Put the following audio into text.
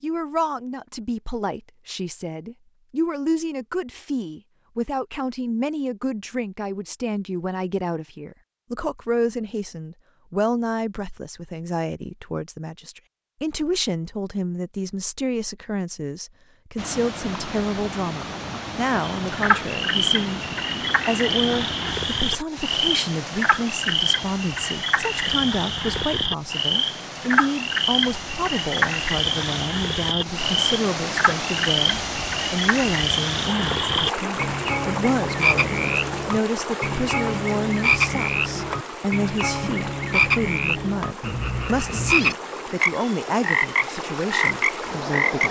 "You are wrong not to be polite," she said. "You are losing a good fee. Without counting many a good drink I would stand you when I get out of here." Lecoq rose and hastened, well nigh breathless with anxiety, towards the magistrate. Intuition told him that these mysterious occurrences concealed some terrible drama. Now, on the contrary, he seemed, as it were, the personification of weakness and despondency. Such conduct was quite possible, indeed almost probable on the part of a man endowed with considerable strength of will and realizing the imminence of his danger. It was, moreover, noticed that the prisoner wore no socks, and that his feet were coated with mud. "Must see that you only aggravate the situation," observed Bigot.